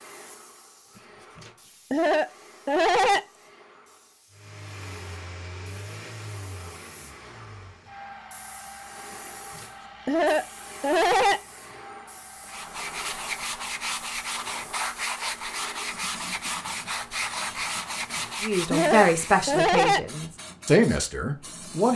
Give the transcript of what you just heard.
Used on very special occasions. Say, mister, what